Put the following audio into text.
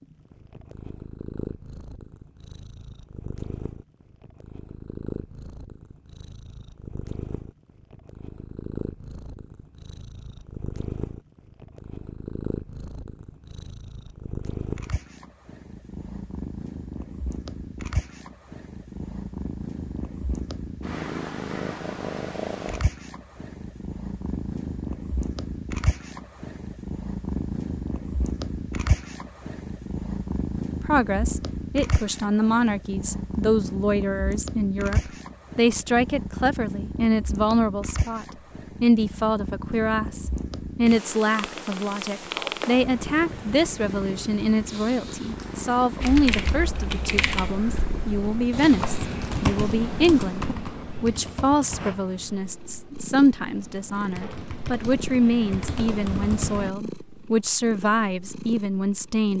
Progress, it pushed on the monarchies, those loiterers in Europe. They strike it cleverly in its vulnerable spot, in default of a cuirass, in its lack of logic. They attack this revolution in its royalty, solve only the first of the two problems, you will be Venice, you will be England, which false revolutionists sometimes dishonor, but which remains even when soiled, which survives even when stained